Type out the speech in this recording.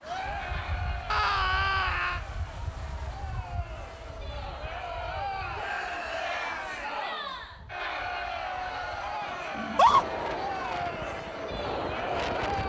(no speech)